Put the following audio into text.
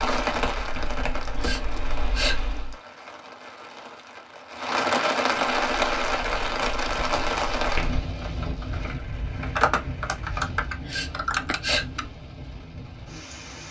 (no speech)